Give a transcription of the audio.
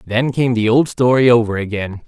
Then came the old story over again.